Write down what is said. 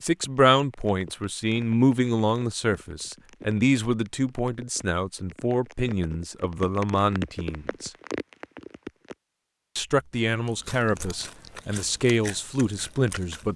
6 brown points were seen moving along the surface, and these were the 2 pointed snouts and 4 pinions of the lamantines. Struck the animal's carapace, and the scales flew to splinters, but